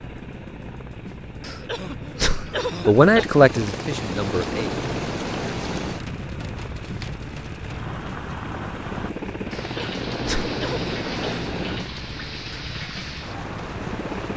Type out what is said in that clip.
But when I had collected a sufficient number of eggs,